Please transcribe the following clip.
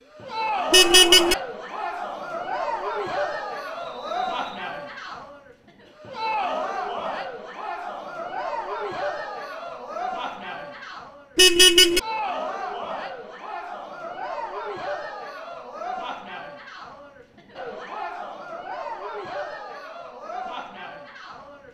(no speech)